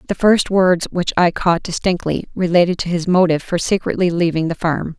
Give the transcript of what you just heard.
The first words which I caught distinctly related to his motive for secretly leaving the farm.